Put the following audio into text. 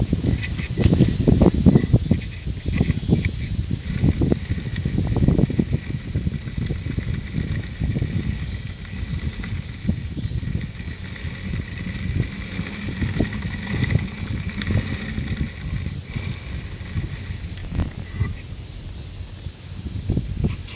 (no speech)